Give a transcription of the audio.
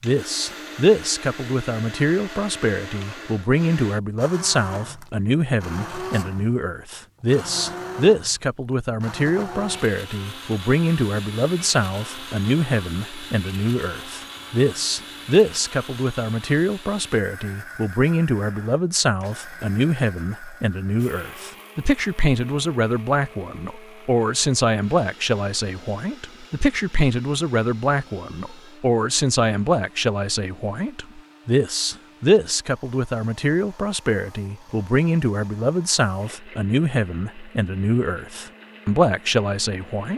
This, coupled with our material prosperity, will bring into our beloved South a new heaven and a new earth. This, coupled with our material prosperity, will bring into our beloved South a new heaven and a new earth. This, coupled with our material prosperity, will bring into our beloved South a new heaven and a new earth. The picture painted was a rather black one, or since I am black, shall I say white? The picture painted was a rather black one, or since I am black, shall I say white? This, coupled with our material prosperity, will bring into our beloved South a new heaven and a new earth. Black, shall I say white?